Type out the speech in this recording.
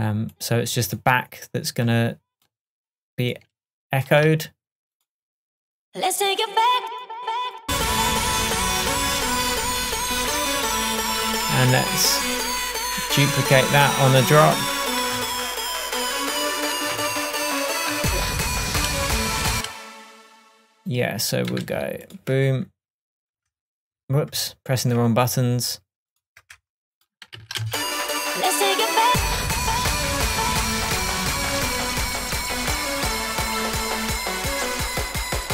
So it's just the back that's going to be echoed. Let's take it back. And let's duplicate that on the drop. Yeah, so we'll go boom. Whoops, pressing the wrong buttons. Let's take it back.